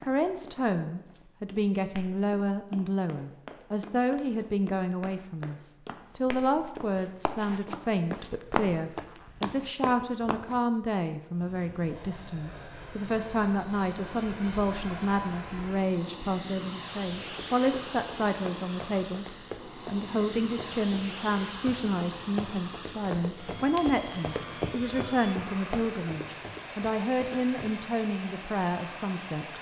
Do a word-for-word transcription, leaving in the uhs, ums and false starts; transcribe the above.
Corinne's tone had been getting lower and lower, as though he had been going away from us, till the last words sounded faint but clear, as if shouted on a calm day from a very great distance. For the first time that night, a sudden convulsion of madness and rage passed over his face. Wallace sat sideways on the table, and holding his chin in his hand, scrutinised him in tense silence. When I met him, he was returning from a pilgrimage, and I heard him intoning the prayer of sunset.